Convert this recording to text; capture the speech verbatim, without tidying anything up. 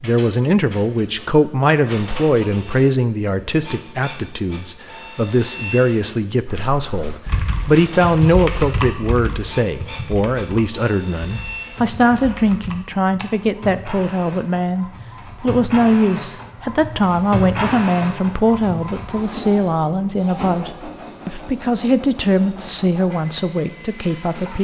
There was an interval which Cope might have employed in praising the artistic aptitudes of this variously gifted household, but he found no appropriate word to say, or at least uttered none. I started drinking, trying to forget that Port Albert man, but it was no use. At that time I went with a man from Port Albert to the Seal Islands in a boat, because he had determined to see her once a week to keep up appearances.